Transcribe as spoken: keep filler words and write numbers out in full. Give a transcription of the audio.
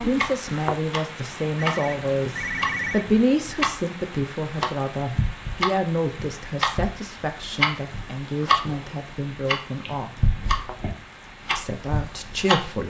Princess Mary was the same as always, but beneath her sympathy for her brother, Pierre noticed her satisfaction that the engagement had been broken off. He set out cheerfully.